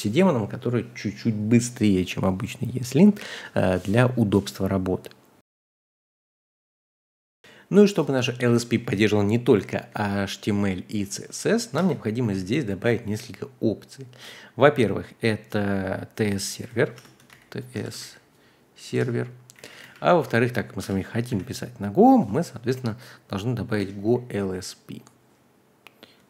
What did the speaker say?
демоном, который чуть-чуть быстрее, чем обычный ESLint для удобства работы. Ну и чтобы наша LSP поддерживала не только HTML и CSS, нам необходимо здесь добавить несколько опций. Во-первых, это TS-сервер. А во-вторых, так как мы с вами хотим писать на Go, мы, соответственно, должны добавить GoLSP.